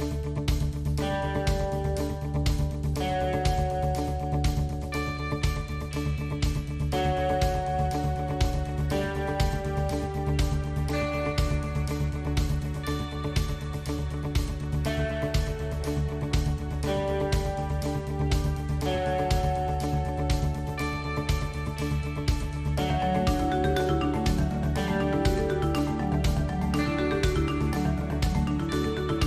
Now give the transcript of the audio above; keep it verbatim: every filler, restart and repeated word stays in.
(no speech)